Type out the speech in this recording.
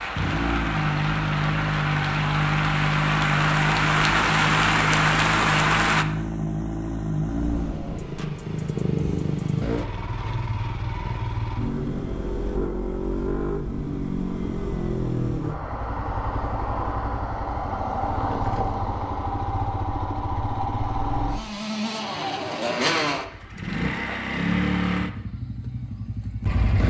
(no speech)